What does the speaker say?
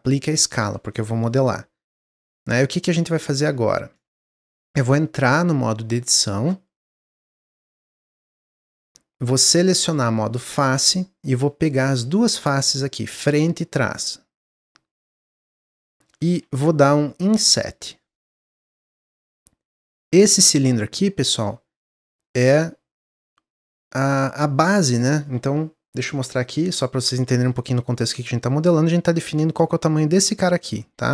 aplique a escala, porque eu vou modelar. Né? E o que a gente vai fazer agora? Eu vou entrar no modo de edição, vou selecionar modo face e vou pegar as duas faces aqui, frente e trás. E vou dar um inset. Esse cilindro aqui, pessoal, é a base, né? Então, deixa eu mostrar aqui, só para vocês entenderem um pouquinho no contexto que a gente está modelando. A gente está definindo qual que é o tamanho desse cara aqui, tá?